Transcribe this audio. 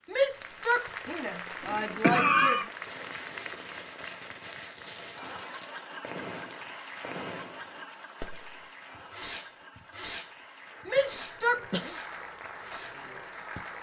Mr. Penis, I'd like to... Mr.